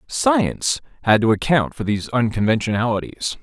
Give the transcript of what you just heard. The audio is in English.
Science had to account for these unconventionalities.